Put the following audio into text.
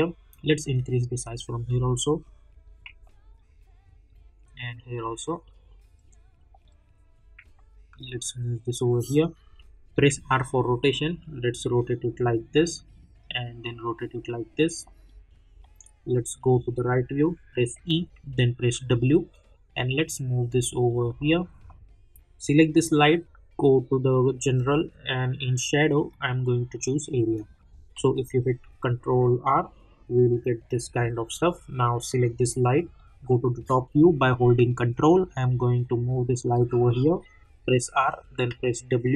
Let's increase the size from here also and here also. Let's move this over here. Press R for rotation. Let's rotate it like this and then rotate it like this. Let's go to the right view, press E, then press W, and let's move this over here. Select this light, go to the general, and in shadow I'm going to choose area. So if you hit Ctrl R, we will get this kind of stuff. Now select this light, go to the top view by holding Ctrl. I'm going to move this light over here, press R, then press W.